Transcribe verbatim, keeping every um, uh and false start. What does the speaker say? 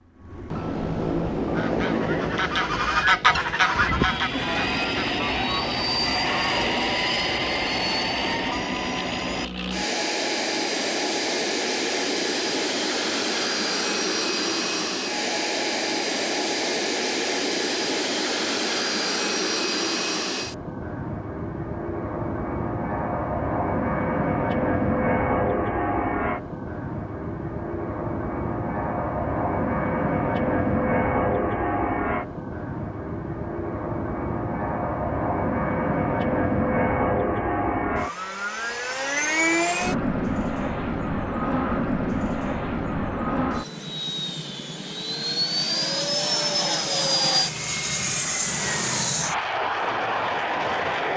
(no speech)